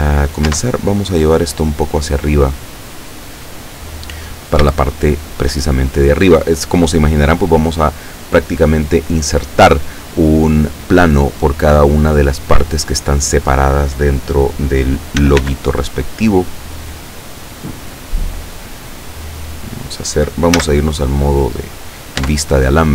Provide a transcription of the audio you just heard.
Para comenzar vamos a llevar esto un poco hacia arriba, para la parte precisamente de arriba. Es como se imaginarán, pues vamos a prácticamente insertar un plano por cada una de las partes que están separadas dentro del loguito respectivo. Vamos a irnos al modo de vista de alambre.